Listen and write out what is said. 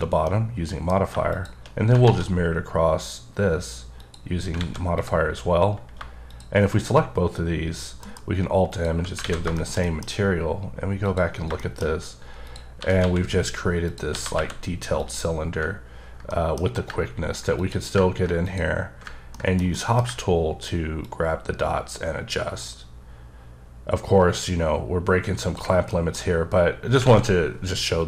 the bottom using modifier, and then we'll just mirror it across this using modifier as well. And if we select both of these, we can Alt-M and just give them the same material, and we go back and look at this, and we've just created this like detailed cylinder with the quickness that we could still get in here and use Hops tool to grab the dots and adjust. Of course, you know, we're breaking some clamp limits here, but I just wanted to just show